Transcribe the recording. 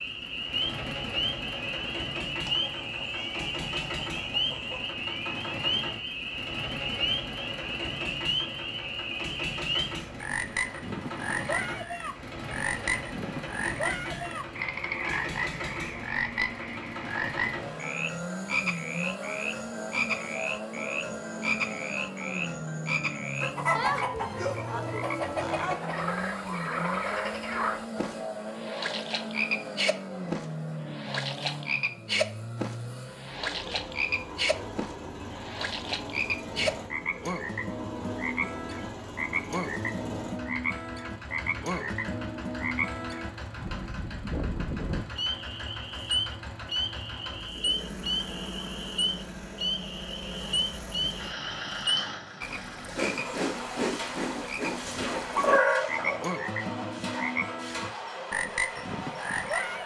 (no speech)